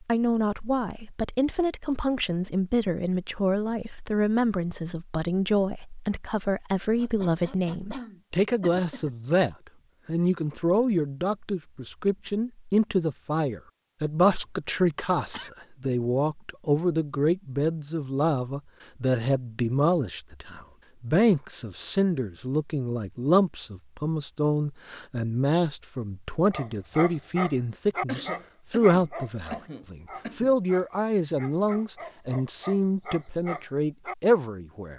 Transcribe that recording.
I know not why, but infinite compunctions embitter in mature life the remembrances of budding joy, and cover every beloved name. Take a glass of that, and you can throw your doctor's prescription into the fire. At Boscatry Casa they walked over the great beds of lava that had demolished the town. Banks of cinders looking like lumps of pumice stone and massed from 20 to 30 feet in thickness throughout the valley, filled your eyes and lungs and seemed to penetrate everywhere.